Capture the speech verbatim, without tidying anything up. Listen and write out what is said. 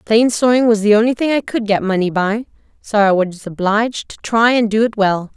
Plain sewing was the only thing I could get money by, so I was obliged to try and do it well.